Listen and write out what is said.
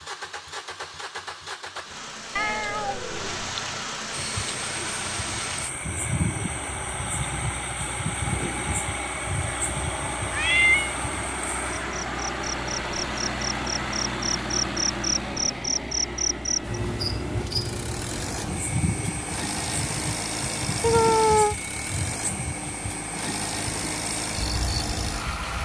(no speech)